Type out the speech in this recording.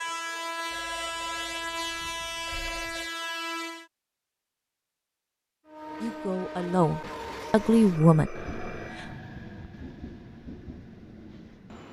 You go alone, ugly woman.